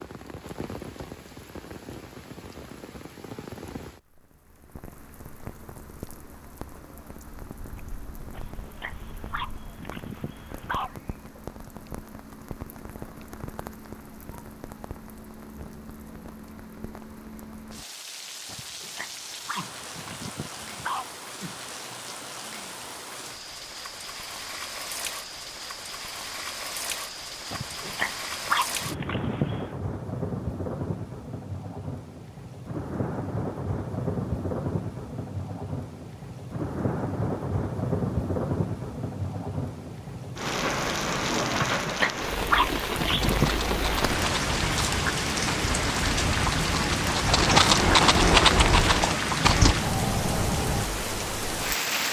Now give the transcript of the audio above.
(no speech)